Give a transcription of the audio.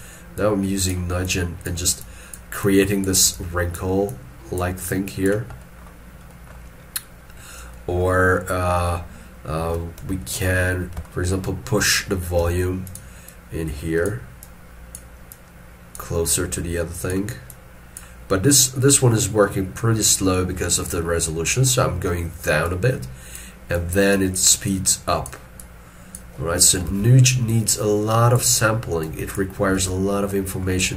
Now I'm using nudge and just creating this wrinkle-like thing here. Or we can, for example, push the volume in here closer to the other thing. But this one is working pretty slow because of the resolution, so I'm going down a bit, and then it speeds up. Alright, so Nuge needs a lot of sampling. It requires a lot of information